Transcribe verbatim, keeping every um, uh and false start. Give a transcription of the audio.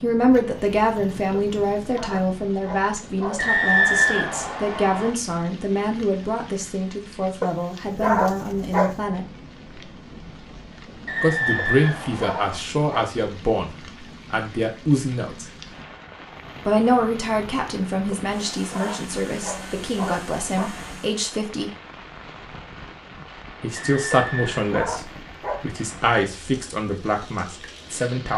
He remembered that the Gavrin family derived their title from their vast Venus Toplands estates, that Gavrin Sarn, the man who had brought this thing to the fourth level, had been born on the inner planet. Got the brain fever as sure as you're born, and they are oozing out. But I know a retired captain from His Majesty's Merchant Service, the King, God bless him, aged fifty. He still sat motionless, with his eyes fixed on the black mask, seven thousand